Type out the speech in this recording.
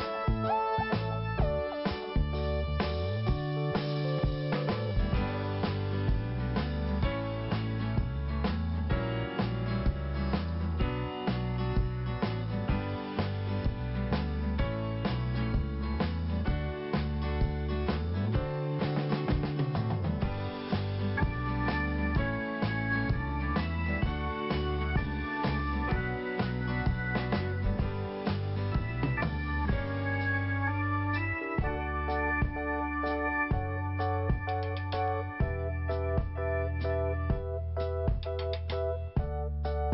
(no speech)